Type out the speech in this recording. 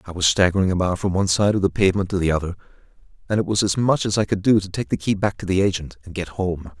I was staggering about from one side of the pavement to the other, and it was as much as I could do to take the key back to the agent and get home.